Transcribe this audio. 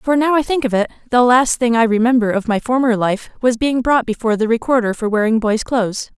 For now I think of it, the last thing I remember of my former life was being brought before the recorder for wearing boys' clothes.